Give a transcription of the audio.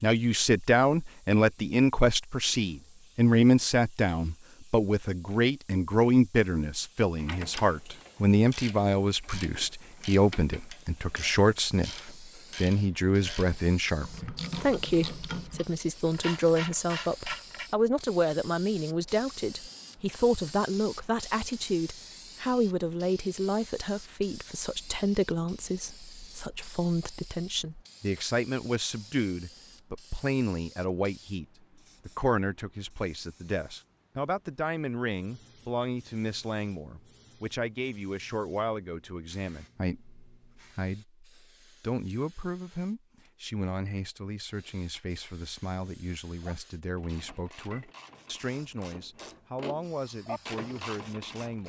Now you sit down and let the inquest proceed." And Raymond sat down, but with a great and growing bitterness filling his heart. When the empty vial was produced, he opened it and took a short sniff. Then he drew his breath in sharply. "Thank you," said Mrs. Thornton, drawing herself up. "I was not aware that my meaning was doubted." He thought of that look, that attitude, how he would have laid his life at her feet for such tender glances, such fond detention. The excitement was subdued, but plainly at a white heat. The coroner took his place at the desk. "Now about the diamond ring belonging to Miss Langmore, which I gave you a short while ago to examine." Don't you approve of him?" she went on hastily, searching his face for the smile that usually rested there when he spoke to her. Strange noise. How long was it before you heard Miss Langmore